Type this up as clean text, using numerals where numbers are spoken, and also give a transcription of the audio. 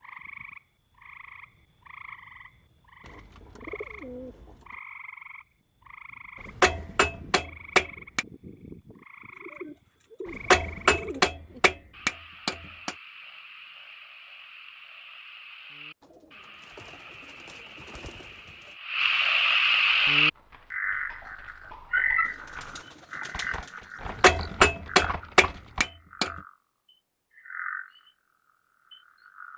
(no speech)